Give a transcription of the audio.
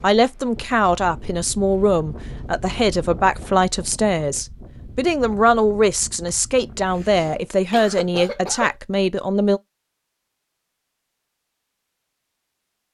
I left them cowed up in a small room at the head of a back flight of stairs, bidding them run all risks and escape down there if they heard any attack made on the